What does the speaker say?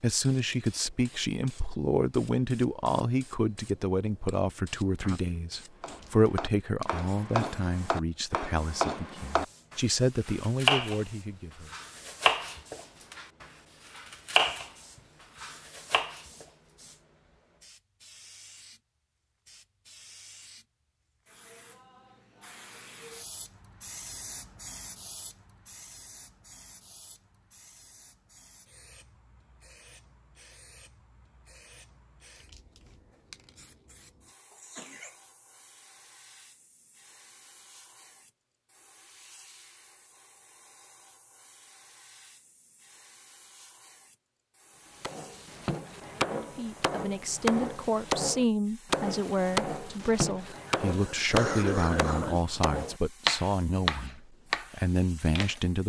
As soon as she could speak, she implored the wind to do all he could to get the wedding put off for 2 or 3 days, for it would take her all that time to reach the palace of the king. She said that the only reward he could give her of an extended corpse seemed, as it were, to bristle. He looked sharply around him on all sides, but saw no one, and then vanished into the